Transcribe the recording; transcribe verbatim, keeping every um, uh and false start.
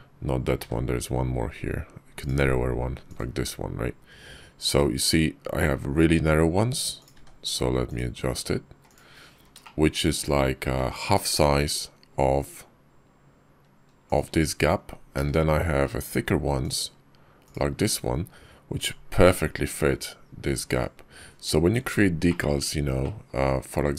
Not that one, there's one more here, like a narrower one, like this one, right? So you see, I have really narrow ones. So let me adjust it, which is like a half size of, of this gap. And then I have a thicker ones, like this one, which perfectly fit this gap. So when you create decals, you know, uh, for example,